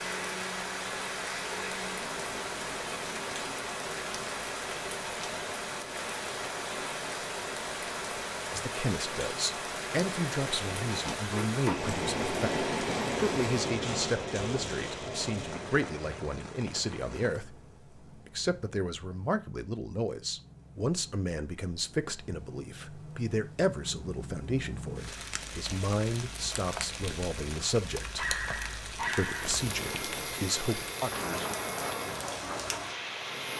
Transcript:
As the chemist does. Add a few drops of reason and will no produce an effect. Quickly his agent stepped down the street, which seemed to be greatly like one in any city on the earth. Except that there was remarkably little noise. Once a man becomes fixed in a belief, be there ever so little foundation for it, his mind stops revolving the subject. For the procedure is hope.